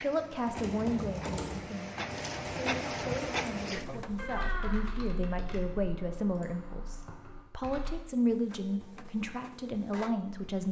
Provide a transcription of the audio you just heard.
Philip cast a warning glare at his companion. They were both trying to support himself, but he feared they might give way to a similar impulse. Politics and religion contracted an alliance which has